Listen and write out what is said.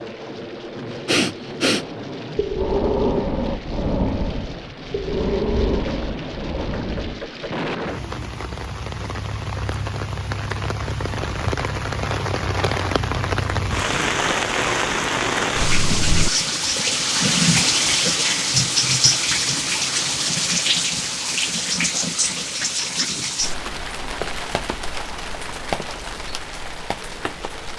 (no speech)